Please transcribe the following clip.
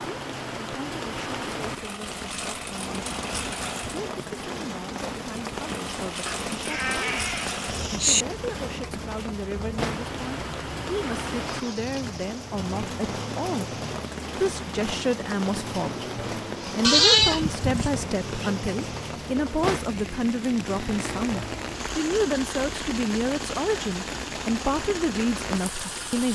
There's little ships crowding the river near this point. We must slip through there then or not at all. Chris gestured Amos forward, and they went on step by step until, in a pause of the thundering dropping sound, they knew themselves to be near its origin and parted the reeds enough to